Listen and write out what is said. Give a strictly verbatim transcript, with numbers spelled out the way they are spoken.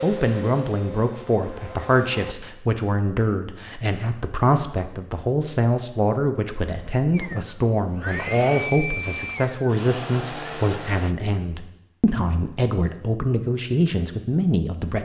Open grumbling broke forth at the hardships which were endured, and at the prospect of the wholesale slaughter which would attend a storm when all hope of a successful resistance was at an end. Meantime Edward opened negotiations with many of the Breton